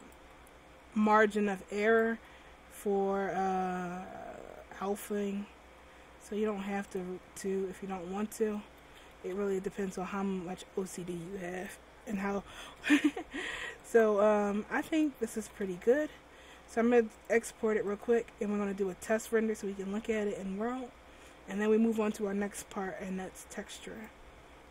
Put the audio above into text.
margin of error for alphaing, so you don't have to if you don't want to. It really depends on how much OCD you have and how. So I think this is pretty good. So I'm going to export it real quick, and we're going to do a test render so we can look at it in World, and then we move on to our next part, and that's texture.